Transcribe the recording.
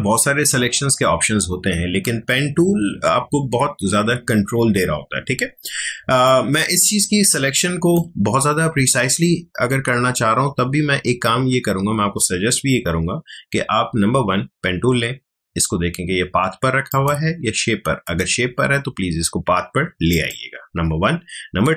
बहुत सारे सिलेक्शंस के ऑप्शंस होते हैं, लेकिन पेन टूल आपको बहुत ज़्यादा कंट्रोल दे रहा होता है, ठीक है। मैं इस चीज़ की सिलेक्शन को बहुत ज़्यादा प्रिसाइसली अगर करना चाह रहा हूँ, तब भी मैं एक काम ये करूँगा, मैं आपको सजेस्ट भी ये करूँगा कि आप नंबर 1 पेन टूल लें, इसको देखेंगे ये पाथ पर रखा हुआ है या शेप पर। अगर शेप पर है तो प्लीज इसको पाथ पर ले आइएगा, नंबर 1। नंबर